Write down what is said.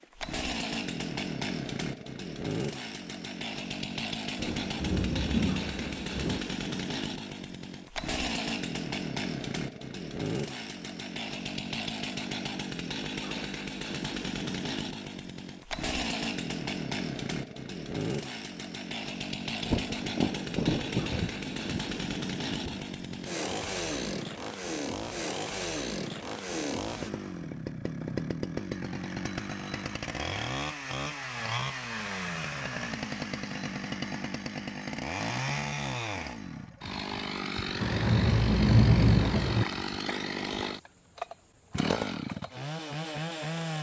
(no speech)